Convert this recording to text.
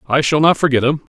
I shall not forget him.